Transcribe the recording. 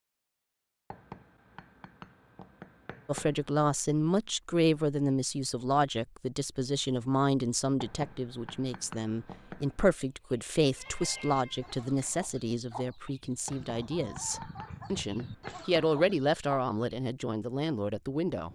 Of Frederick Lawson, much graver than the misuse of logic, the disposition of mind in some detectives which makes them, in perfect good faith, twist logic to the necessities of their preconceived ideas. He had already left our omelet and had joined the landlord at the window.